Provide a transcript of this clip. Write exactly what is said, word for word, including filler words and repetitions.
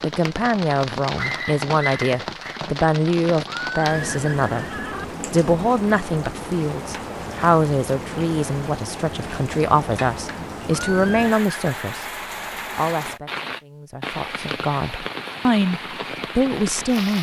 The Campagna of Rome is one idea. The banlieue of Paris is another. They behold nothing but fields, houses or trees, and what a stretch of country offers us is to remain on the surface. All aspects of things are thoughts of God. Fine. Though it was still night.